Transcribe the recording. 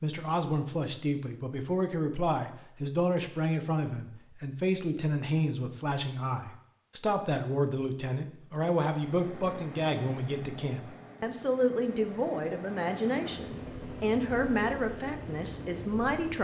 Mr. Osborne flushed deeply, but before he could reply, his daughter sprang in front of him and faced Lieutenant Haines with flashing eye. "Stop that!" roared the lieutenant, "or I will have you both bucked and gagged when we get to camp." Absolutely devoid of imagination, and her matter-of-factness is mighty